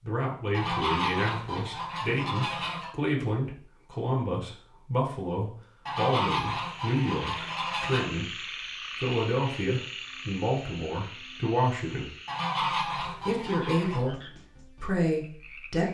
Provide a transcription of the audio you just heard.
The route lay through Indianapolis, Dayton, Cleveland, Columbus, Buffalo, Baltimore, New York, Trenton, Philadelphia, and Baltimore to Washington. If you're able, pray